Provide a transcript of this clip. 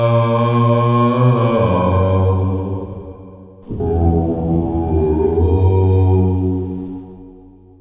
(no speech)